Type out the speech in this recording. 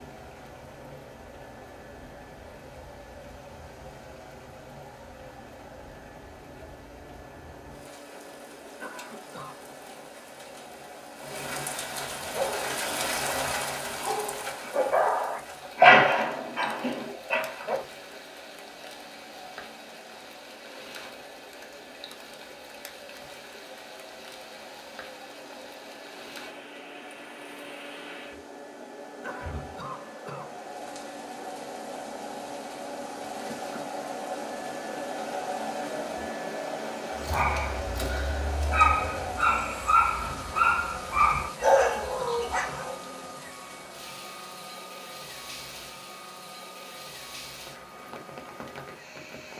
(no speech)